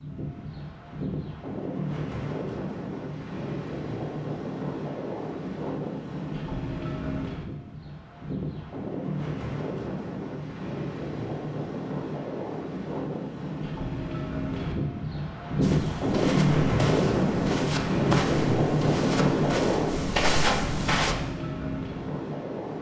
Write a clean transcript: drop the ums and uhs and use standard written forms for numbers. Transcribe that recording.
(no speech)